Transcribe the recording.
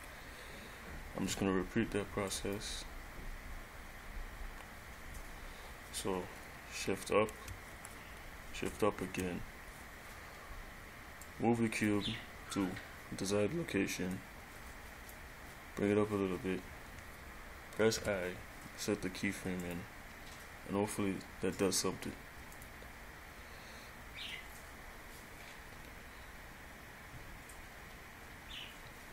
I'm just going to repeat that process. So shift up again, move the cube to desired location, bring it up a little bit, press I, set the keyframe in, and hopefully that does something.